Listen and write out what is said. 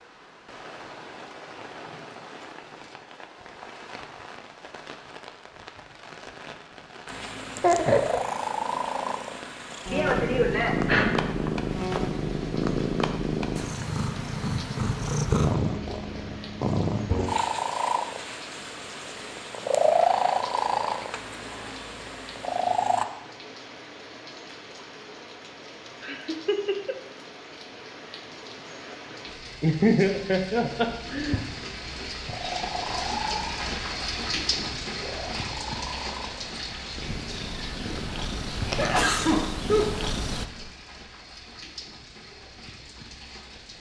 (no speech)